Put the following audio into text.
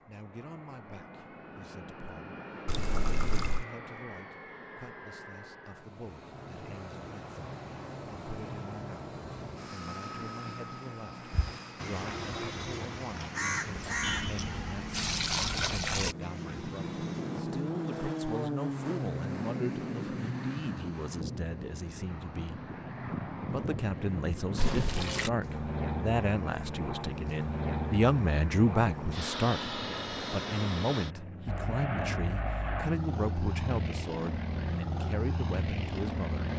"Now get on my back," he said to Paul, and immediately he had to the right, cut a slice off the bullet that hangs in that thigh, and put it in my mouth, and when I turn my head to the left, draw a cupful of wine from the case hanging in that thigh, and pour it down my throat." Still the Prince was no fool, and wondered if indeed he was as dead as he seemed to be. But the captain lay so stiff and stark, that at last he was taken in. The young man drew back with a start, but in a moment he climbed the tree, cutting the rope which held the sword, and carried the weapon to his mother.